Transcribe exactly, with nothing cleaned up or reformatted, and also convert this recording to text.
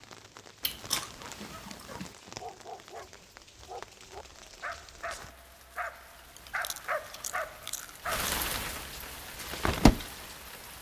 (no speech)